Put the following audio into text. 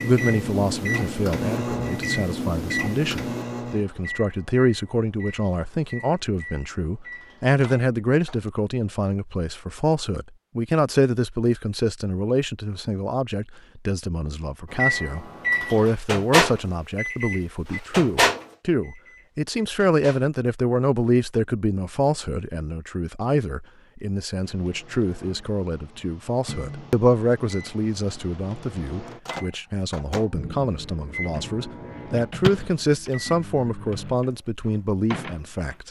A good many philosophers have failed adequately to satisfy this condition. They have constructed theories according to which all our thinking ought to have been true, and have then had the greatest difficulty in finding a place for falsehood. We cannot say that this belief consists in a relation to a single object, Desdemona's love for Cassio, for if there were such an object, the belief would be true. 2. It seems fairly evident that if there were no beliefs, there could be no falsehood, and no truth either, in the sense in which truth is correlative to falsehood. The above requisites leads us to adopt the view, which has on the whole been commonest among philosophers, that truth consists in some form of correspondence between belief and fact.